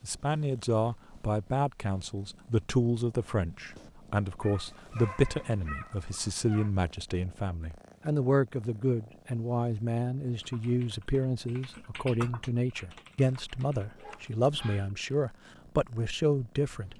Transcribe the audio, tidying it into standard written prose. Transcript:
The Spaniards are, by bad counsels, the tools of the French, and of course the bitter enemy of His Sicilian Majesty and family. And the work of the good and wise man is to use appearances according to nature. Against mother. She loves me, I'm sure, but we're so different.